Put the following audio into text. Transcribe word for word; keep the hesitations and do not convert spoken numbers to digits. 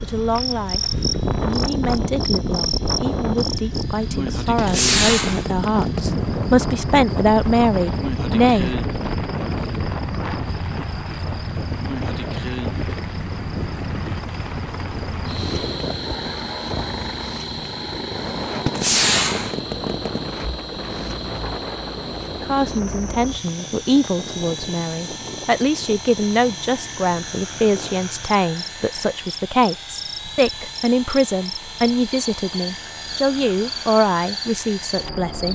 but a long life, and the new men did live long, even with deep biting sorrow woven in their hearts, must be spent without Mary, nay, Carson's intentions were evil towards Mary. At least she had given no just ground for the fears she entertained that such was the case. Sick and in prison, and ye visited me. Shall you, or I, receive such blessing?